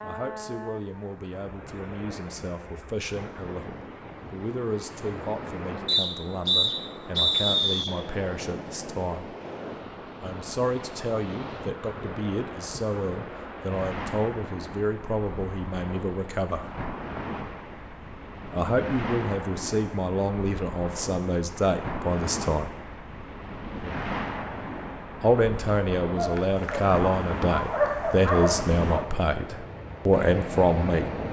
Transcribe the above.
I hope Sir William will be able to amuse himself with fishing a little. The weather is too hot for me to come to London, and I can't leave my parish at this time. I am sorry to tell you that Dr. Beard is so ill that I am told it is very probable he may never recover. I hope you will have received my long letter of Sunday's date by this time. Old Antonio was allowed a carline a day, that is now not paid, for and from me.